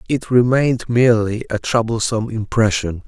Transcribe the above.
It remained merely a troublesome impression.